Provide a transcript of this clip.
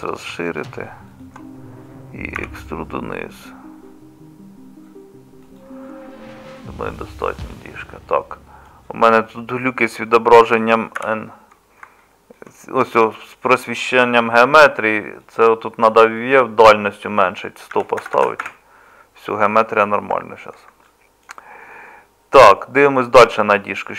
розширити і екструд униз. Думаю, достатньо діжка. Так. У мене тут глюки з відображенням ось з просвіщенням геометрії. Це тут треба дальність уменшити, 100 поставити. Все, геометрія нормальна зараз. Так, дивимось далі на діжку.